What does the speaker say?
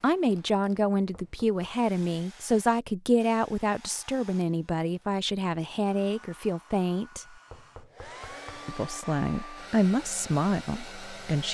I made John go into the pew ahead of me so's I could get out without disturbing anybody if I should have a headache or feel faint. People slang, I must smile, and she